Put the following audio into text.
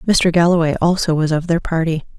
Mr. Galloway also was of their party.